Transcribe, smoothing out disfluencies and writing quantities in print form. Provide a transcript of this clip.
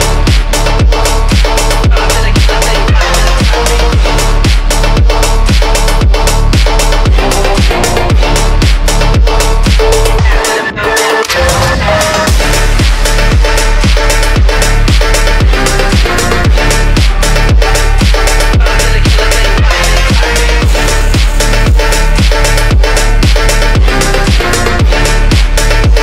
(no speech)